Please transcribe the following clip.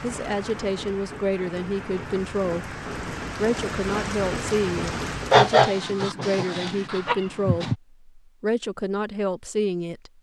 His agitation was greater than he could control. Rachel could not help seeing it. Agitation was greater than he could control. Rachel could not help seeing it.